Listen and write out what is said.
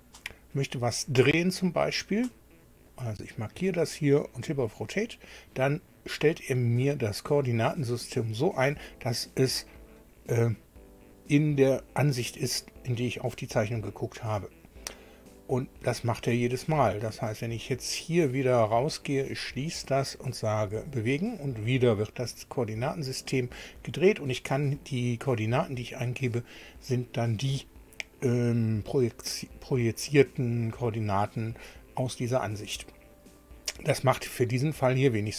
möchte was drehen zum Beispiel, also ich markiere das hier und tippe auf Rotate, dann stellt er mir das Koordinatensystem so ein, dass es in der Ansicht ist, in die ich auf die Zeichnung geguckt habe. Und das macht er jedes Mal. Das heißt, wenn ich jetzt hier wieder rausgehe, ich schließe das und sage bewegen und wieder wird das Koordinatensystem gedreht und ich kann die Koordinaten, die ich eingebe, sind dann die projizierten Koordinaten aus dieser Ansicht. Das macht für diesen Fall hier wenig